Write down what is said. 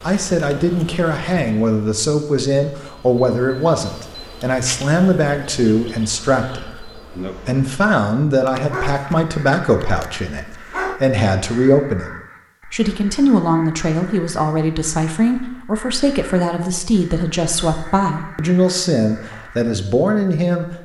I said I didn't care a hang whether the soap was in or whether it wasn't. And I slammed the bag to and strapped it. Nope. And found that I had packed my tobacco pouch in it and had to reopen it. Should he continue along the trail he was already deciphering, or forsake it for that of the steed that had just swept by? Original sin that is born in him